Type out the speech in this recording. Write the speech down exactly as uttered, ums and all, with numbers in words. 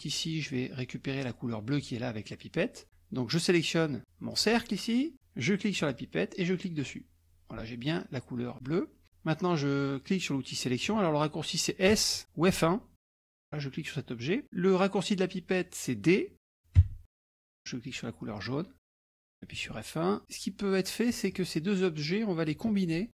Ici, je vais récupérer la couleur bleue qui est là avec la pipette. Donc je sélectionne mon cercle ici, je clique sur la pipette et je clique dessus. Voilà, j'ai bien la couleur bleue. Maintenant, je clique sur l'outil sélection. Alors le raccourci c'est S ou F un. Là, je clique sur cet objet. Le raccourci de la pipette c'est D. Je clique sur la couleur jaune. J'appuie sur F un. Ce qui peut être fait, c'est que ces deux objets, on va les combiner